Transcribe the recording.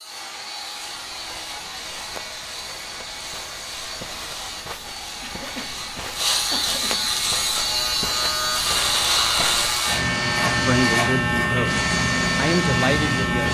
I am delighted with you.